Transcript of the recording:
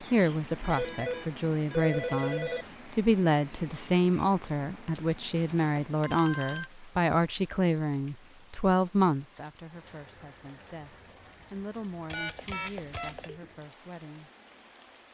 Here was a prospect for Julia Brabazon, to be led to the same altar at which she had married Lord Ongar, by Archie Clavering, 12 months after her first husband's death, and little more than 2 years after her first wedding.